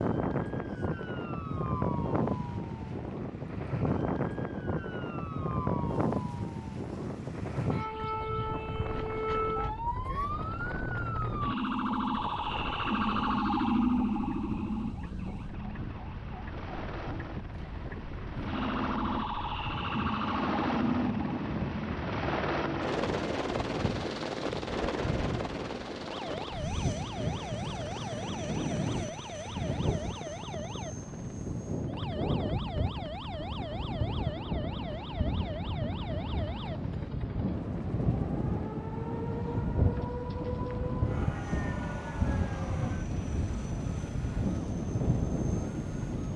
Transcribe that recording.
(no speech)